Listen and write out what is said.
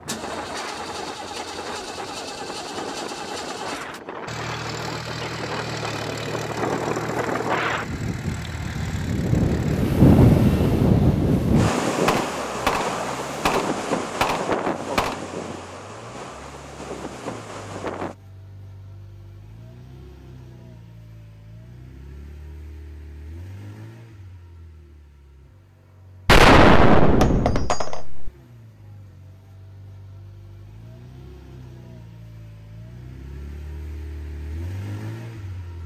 (no speech)